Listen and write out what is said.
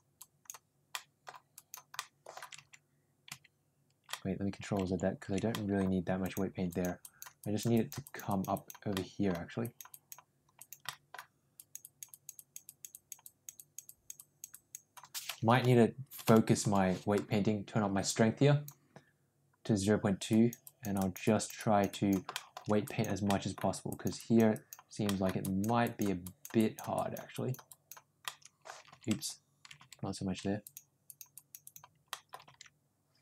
Wait, let me Control Z that because I don't really need that much white paint there. I just need it to come up over here actually. Might need to focus my weight painting, turn up my strength here to 0.2, and I'll just try to weight paint as much as possible because here it seems like it might be a bit hard actually. Oops, not so much there.